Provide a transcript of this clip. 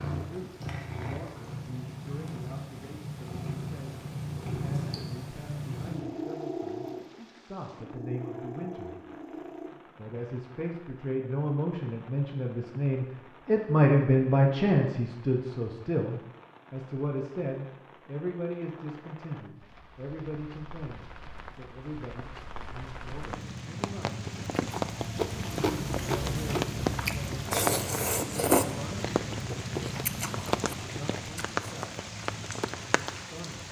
Stopped at the name of De Winter. But as his face betrayed no emotion at mention of this name, it might have been by chance he stood so still. As to what is said, everybody is discontented, everybody complains, but everybody needs nobody.